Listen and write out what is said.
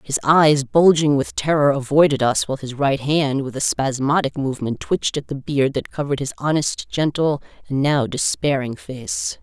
His eyes, bulging with terror, avoided us, while his right hand, with a spasmodic movement, twitched at the beard that covered his honest, gentle, and now despairing face.